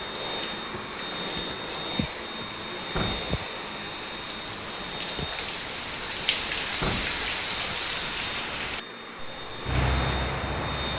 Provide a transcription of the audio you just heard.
(no speech)